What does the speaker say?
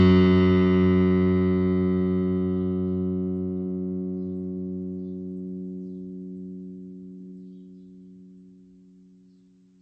(no speech)